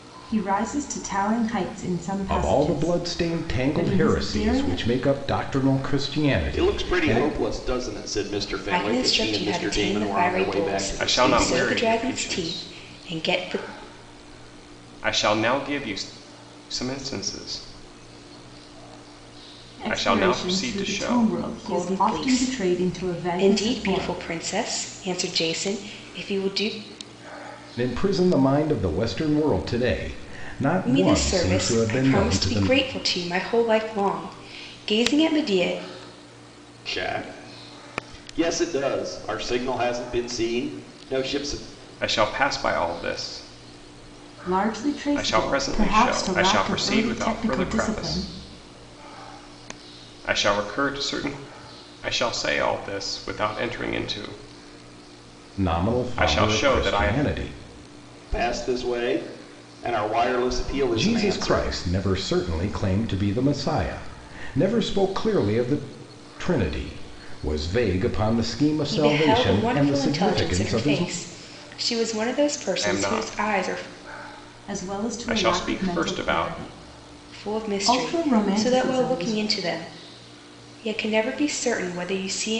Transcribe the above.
He rises to towering heights in some passages. Of all the blood-stained, tangled heresies which make up doctrinal Christianity... It looks pretty hopeless, doesn't it, said Mr. Fenwick as he and Mr. Damon were on their way back to the sea. Sow the dragon's teeth and get the... I shall now give you some instances. I shall now proceed to show. Indeed, beautiful princess, answered Jason, if you will do... Imprison the mind of the Western world today. Not one seems to have been known to be grateful to you my whole life long. Gazing at Medea... Jack? Yes, it does. Our signal hasn't been seen. No ships have... I shall pass by all of this. Largely traceable, I shall presently show. I shall proceed without further preface. I shall recur to certain... I shall say all this without entering into... Nominal I shall show that I am... Pass this way, and our wireless appeal is Jesus Christ never certainly claimed to be the Messiah, never spoke clearly of the Trinity, was vague upon the scheme of salvation and the significance of his... She was one of those persons whose eyes are... As well as to I shall speak first about... Full of mystery, so that while looking into them, yet can never be certain whether you see